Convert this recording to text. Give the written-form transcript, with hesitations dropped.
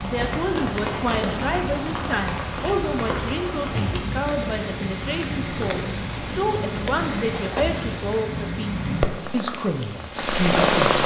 Therefore, the voice quite dry by this time, although much wrinkled and discolored by the penetrating cold. So at once they prepared to follow Peppino. "He's criminal," he repeated.